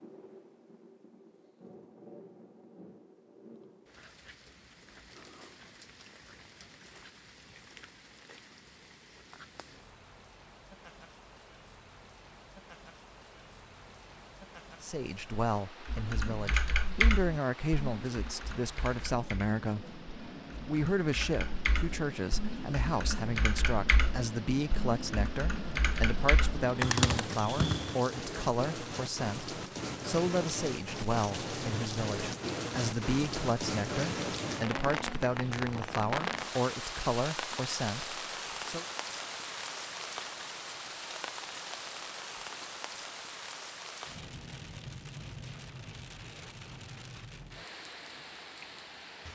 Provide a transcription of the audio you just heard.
Sage dwell in his village, even during our occasional visits to this part of South America. We heard of a ship, 2 churches, and a house having been struck. As the bee collects nectar and departs without injuring the flower, or its color or scent, so let a sage dwell in his village. As the bee collects nectar and departs without injuring the flower, or its color or scent, so